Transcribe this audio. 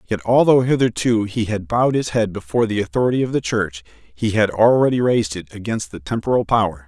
Yet although hitherto he had bowed his head before the authority of the church, he had already raised it against the temporal power.